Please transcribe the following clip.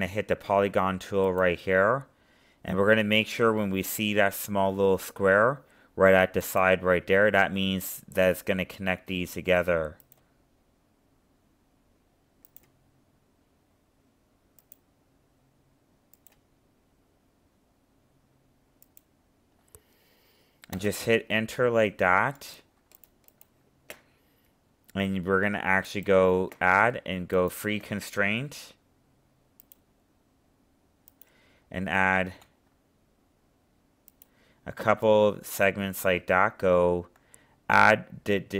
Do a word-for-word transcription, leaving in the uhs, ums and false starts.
I hit the polygon tool right here. And we're going to make sure when we see that small little square right at the side right there, that means that it's going to connect these together. And just hit enter like that. And we're going to actually go add and go free constraint. And add a couple segments like that. Go add the, the